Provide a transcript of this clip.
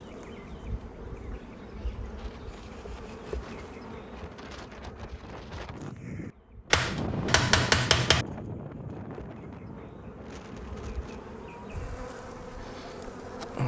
(no speech)